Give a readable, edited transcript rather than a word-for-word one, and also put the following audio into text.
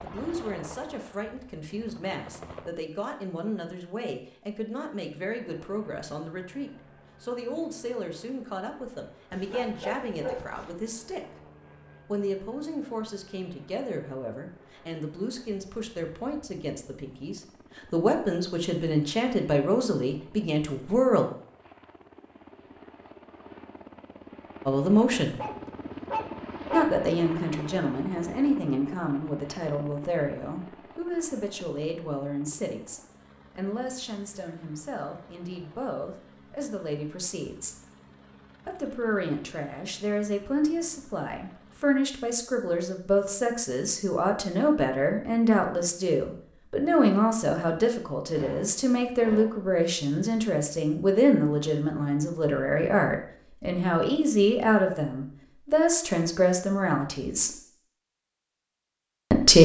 The Blues were in such a frightened, confused mass that they got in one another's way and could not make very good progress on the retreat. So the old sailor soon caught up with them and began jabbing at the crowd with his stick. When the opposing forces came together, however, and the Blueskins pushed their points against the Pinkies, the weapons which had been enchanted by Rosalie began to whirl. Follow the motion. Not that the young country gentleman has anything in common with the titled Lothario, who is habitually a dweller in cities, unless Shenstone himself, indeed both, as the lady proceeds. Of the prurient trash there is a plenteous supply, furnished by scribblers of both sexes, who ought to know better, and doubtless do, but knowing also how difficult it is to make their lucubrations interesting within the legitimate lines of literary art, and how easy out of them, thus transgress the moralities. 2.